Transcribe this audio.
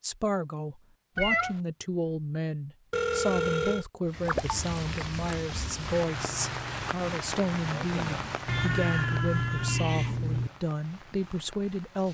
Spargo, watching the two old men, saw them both quiver at the sound of Myers' voice. Cardlestone, indeed, began to whimper softly. Done. They persuaded Elphick